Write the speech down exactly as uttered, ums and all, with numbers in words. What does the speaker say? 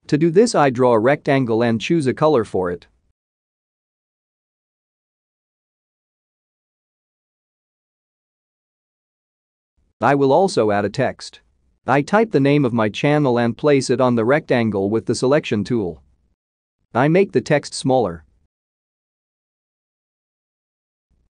To do this, I draw a rectangle and choose a color for it. I will also add a text. I type the name of my channel and place it on the rectangle with the selection tool. I make the text smaller.